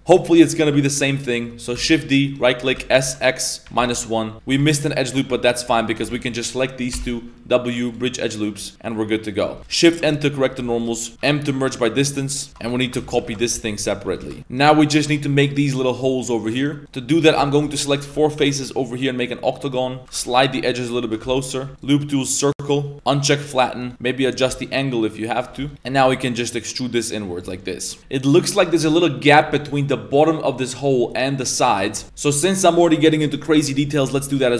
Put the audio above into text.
Hopefully it's gonna be the same thing. So Shift D, right click, SX -1. We missed an edge loop, but that's fine because we can just select these two, W, bridge edge loops, and we're good to go. Shift N to correct the normals, M to merge by distance, and we need to copy this thing separately. Now we just need to make these little holes over here. To do that, I'm going to select 4 faces over here and make an octagon, slide the edges a little bit closer, loop tool, circle, uncheck flatten, maybe adjust the angle if you have to, and now we can just extrude this inwards like this. It looks like there's a little gap between the bottom of this hole and the sides, so since I'm already getting into crazy details, let's do that as